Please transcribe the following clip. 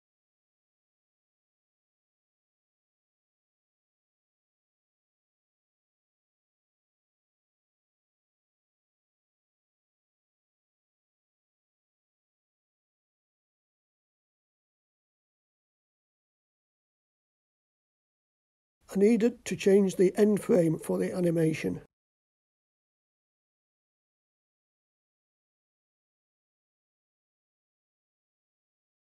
I needed to change the end frame for the animation.